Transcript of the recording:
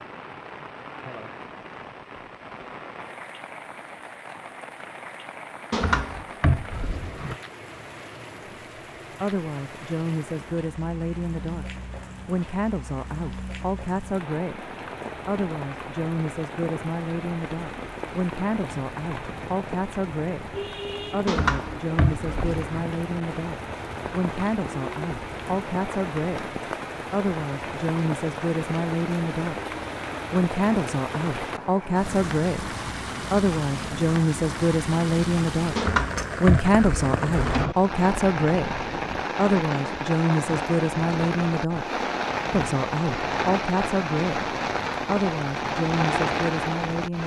Otherwise, Joan is as good as my lady in the dark. When candles are out, all cats are gray. Otherwise, Joan is as good as my lady in the dark. When candles are out, all cats are gray. Otherwise, Joan is as good as my lady in the dark. When candles are out, all cats are gray. Otherwise, Joan is as good as my lady in the dark. When candles are out, all cats are gray. Otherwise, Joan is as good as my lady in the dark. When candles are out, all cats are gray. Otherwise, Joan is as good as my lady in the dark. Candles are out, all cats are gray. Otherwise, Joan is as good as my lady in the dark.